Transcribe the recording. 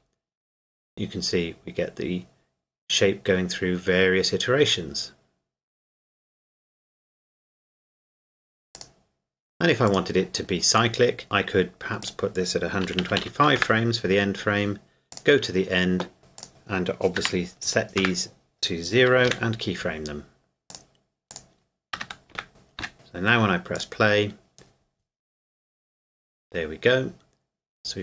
you can see we get the shape going through various iterations. And if I wanted it to be cyclic, I could perhaps put this at 125 frames for the end frame, go to the end, and obviously set these to 0 and keyframe them. So now when I press play, there we go.